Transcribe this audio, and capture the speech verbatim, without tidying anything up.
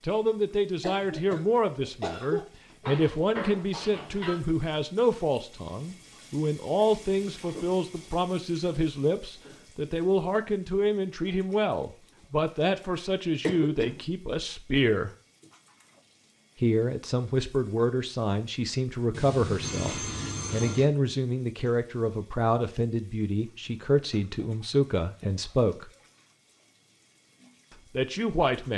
Tell them that they desire to hear more of this matter, and if one can be sent to them who has no false tongue, who in all things fulfills the promises of his lips, that they will hearken to him and treat him well, but that for such as you they keep a spear." Here, at some whispered word or sign, she seemed to recover herself, and again resuming the character of a proud, offended beauty, she curtsied to Umsuka and spoke. "That you, white man,